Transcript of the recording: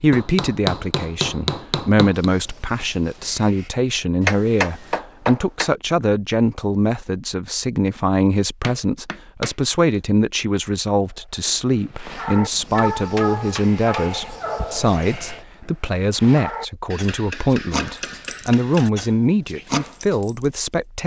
He repeated the application, murmured a most passionate salutation in her ear, and took such other gentle methods of signifying his presence as persuaded him that she was resolved to sleep in spite of all his endeavours. Besides, the players met according to appointment, and the room was immediately filled with spectators.